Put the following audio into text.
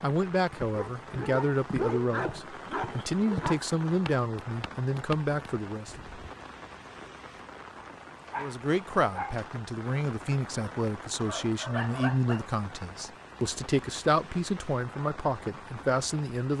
I went back, however, and gathered up the other relics, intending to take some of them down with me and then come back for the rest. There was a great crowd packed into the ring of the Phoenix Athletic Association on the evening of the contest. I was to take a stout piece of twine from my pocket and fasten the end of the